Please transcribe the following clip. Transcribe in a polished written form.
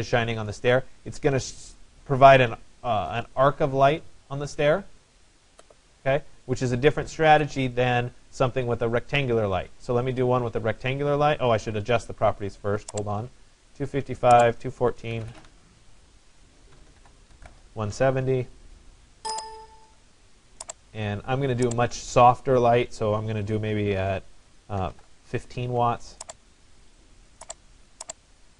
shining on the stair. It's going to provide an arc of light on the stair, okay, which is a different strategy than something with a rectangular light. So let me do one with a rectangular light. Oh, I should adjust the properties first. Hold on. 255, 214, 170. And I'm going to do a much softer light, so I'm going to do maybe at 15 watts.